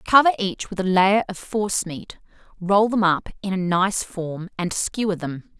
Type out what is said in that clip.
Cover each with a layer of forcemeat, roll them up in a nice form and skewer them.